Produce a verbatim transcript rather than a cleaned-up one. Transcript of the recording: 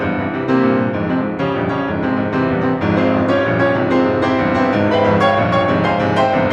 (no speech)